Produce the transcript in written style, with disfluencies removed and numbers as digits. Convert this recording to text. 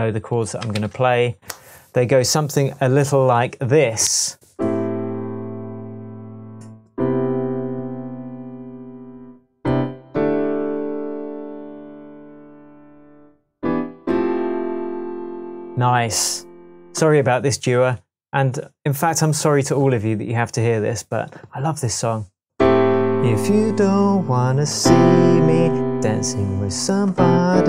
The chords that I'm going to play, they go something a little like this. Nice. Sorry about this, Dua, and in fact I'm sorry to all of you that you have to hear this, but I love this song. If you don't wanna see me dancing with somebody